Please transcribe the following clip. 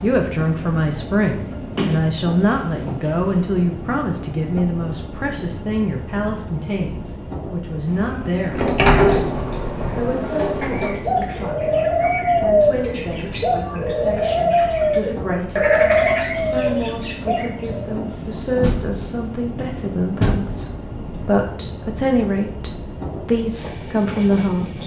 You have drunk from my spring, and I shall not let you go until you promise to give me the most precious thing your palace contains, which was not there. There were still 10 eggs to be tried, and 20 days by computation with the grated eggs. So much we could give them who served us something better than thanks. But at any rate, these come from the heart.